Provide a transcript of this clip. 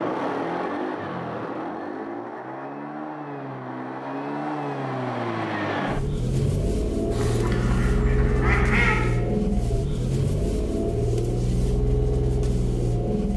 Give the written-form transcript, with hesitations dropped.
(no speech)